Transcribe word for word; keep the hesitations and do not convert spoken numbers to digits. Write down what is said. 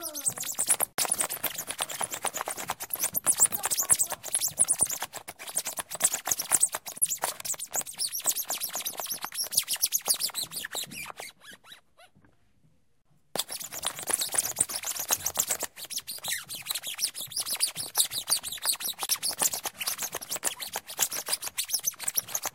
(no speech)